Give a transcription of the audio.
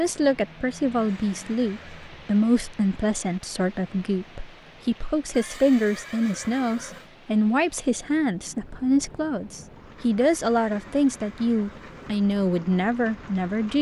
Let's look at Percival B's loop, the most unpleasant sort of goop. He pokes his fingers in his nose and wipes his hands upon his clothes. He does a lot of things that you, I know, would never do.